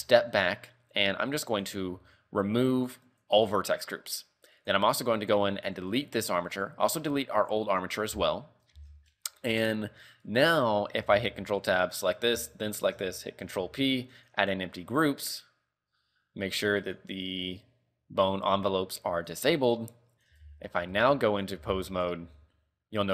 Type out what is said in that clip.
step back and I'm just going to remove all vertex groups. Then I'm also going to go in and delete this armature, also delete our old armature as well. And now if I hit Control Tab, select this, then select this, hit Control P, add in empty groups, make sure that the bone envelopes are disabled. If I now go into pose mode,